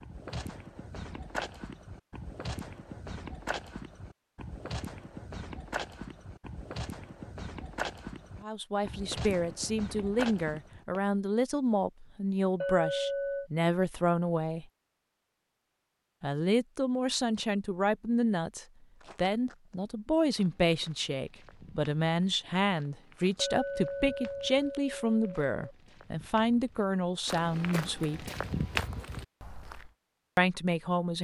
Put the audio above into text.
Housewifely spirit seemed to linger around the little mop and the old brush, never thrown away. A little more sunshine to ripen the nut, then not a boy's impatient shake, but a man's hand reached up to pick it gently from the burr and find the kernel sound and sweet. Trying to make home as